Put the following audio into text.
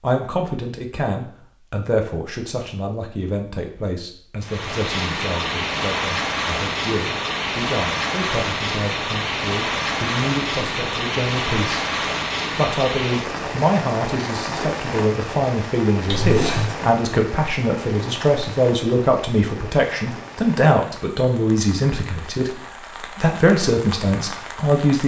I am confident it can, and therefore should such an unlucky event take place as their possessing the child to I hope will be done very pleasantly in the immediate prospect of a general peace. But I believe my heart is as susceptible of the finer feelings as his, and as compassionate for the distress of those who look up to me for protection. No doubt but Don Luigi's implicated. That very circumstance argues the